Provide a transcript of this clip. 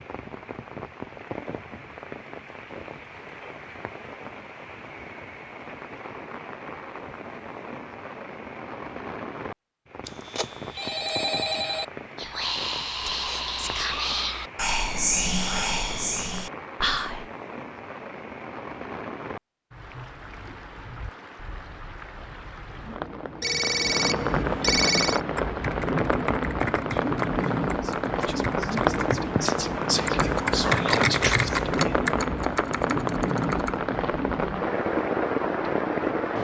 (no speech)